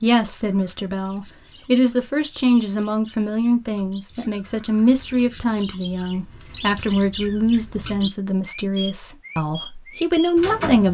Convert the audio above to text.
"Yes," said Mr. Bell. "It is the first changes among familiar things that make such a mystery of time to the young. Afterwards we lose the sense of the mysterious." "Oh, he would know nothing of